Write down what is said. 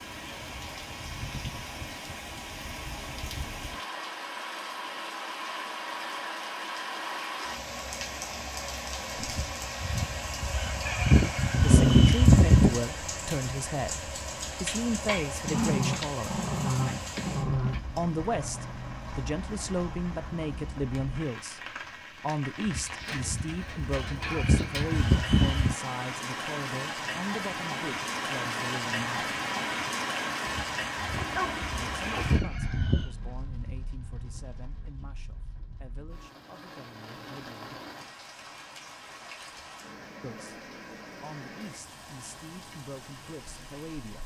The secretary of paperwork turned his head. His lean face had a greyish color. On the west, the gently sloping but naked Libyan hills. On the east, the steep and broken cliffs of Arabia formed the sides of the corridor and the bottom of which runs the river Nile. Alexander was born in 1847 in Mashov, a village of the government of Libya. On the east, the steep and broken cliffs of Arabia